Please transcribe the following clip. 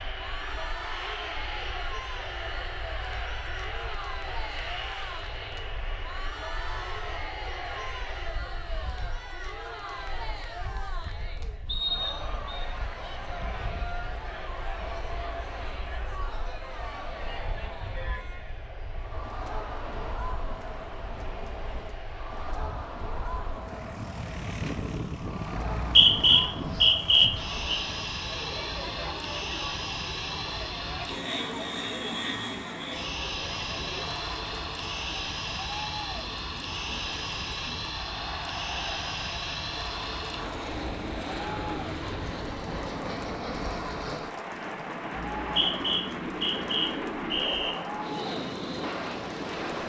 (no speech)